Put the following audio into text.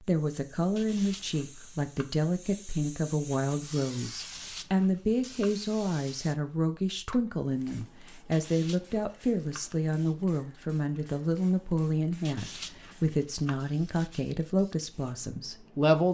There was a color in her cheek like the delicate pink of a wild rose, and the big hazel eyes had a roguish twinkle in them as they looked out fearlessly on the world from under the little Napoleon hat with its nodding cockade of locust blossoms. Level